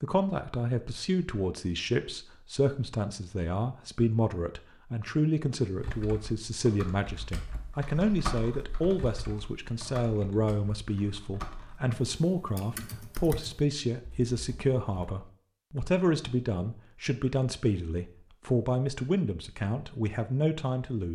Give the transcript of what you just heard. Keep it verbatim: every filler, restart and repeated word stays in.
The conduct I have pursued towards these ships, circumstances they are, has been moderate, and truly considerate towards his Sicilian Majesty. I can only say that all vessels which can sail and row must be useful, and for small craft, Porto Spicia is a secure harbour. Whatever is to be done should be done speedily, for by Mister Wyndham's account we have no time to lose.